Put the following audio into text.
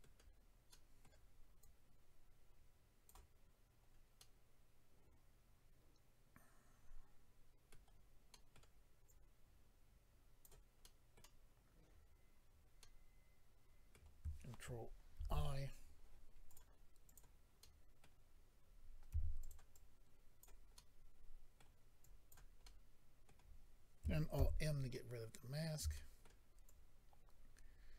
Control I. And Alt M to get rid of the mask.